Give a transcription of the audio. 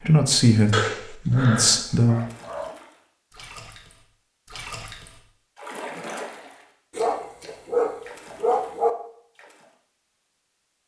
Do not see her once, though.